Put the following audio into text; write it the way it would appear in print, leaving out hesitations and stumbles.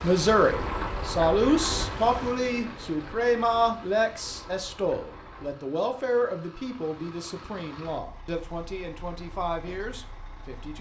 Missouri. Salus populi suprema lex esto. Let the welfare of the people be the supreme law. Of 20 and 25 years, 52.